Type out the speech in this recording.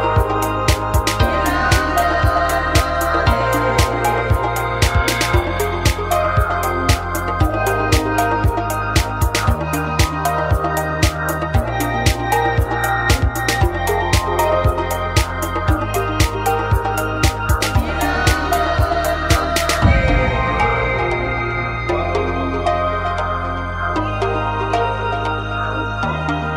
(no speech)